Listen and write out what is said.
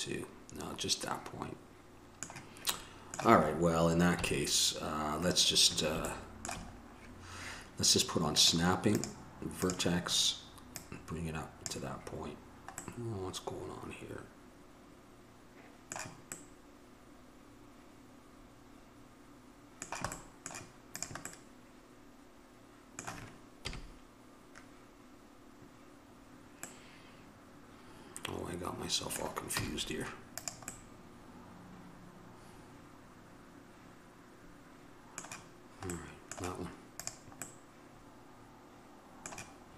2. No, just that point. All right, well, in that case, let's just put on snapping, vertex, and bring it up to that point. Oh, what's going on here? Oh, I got myself all confused here. All right, that one.